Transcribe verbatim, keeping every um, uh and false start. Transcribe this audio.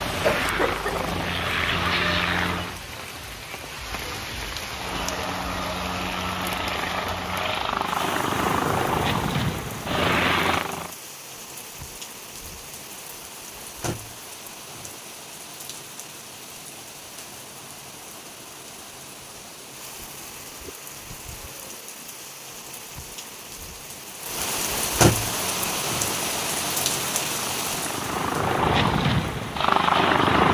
(no speech)